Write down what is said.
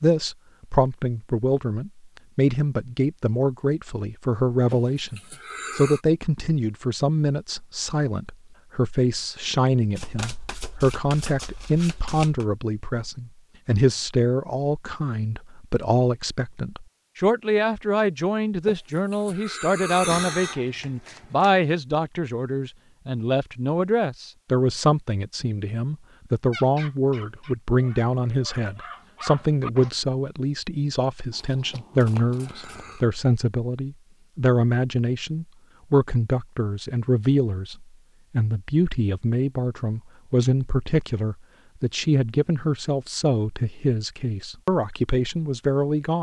This, prompting bewilderment, made him but gape the more gratefully for her revelation, so that they continued for some minutes silent, her face shining at him, her contact imponderably pressing, and his stare all kind, but all expectant. Shortly after I joined this journal, he started out on a vacation by his doctor's orders and left no address. There was something, it seemed to him, that the wrong word would bring down on his head, something that would so at least ease off his tension. Their nerves, their sensibility, their imagination were conductors and revealers, and the beauty of May Bartram was in particular that she had given herself so to his case. Her occupation was verily gone.